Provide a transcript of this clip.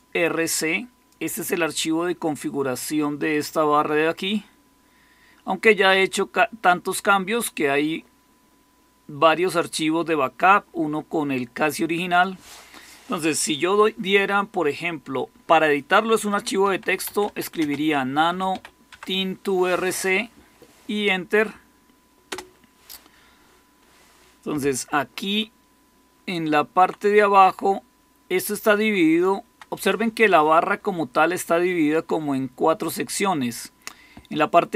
rc. Este es el archivo de configuración de esta barra de aquí. Aunque ya he hecho tantos cambios que hay varios archivos de backup, uno con el casi original. Entonces, si yo diera, por ejemplo, para editarlo es un archivo de texto, escribiría nano tint2rc y enter. Entonces, aquí en la parte de abajo, esto está dividido. Observen que la barra como tal está dividida como en 4 secciones. En la parte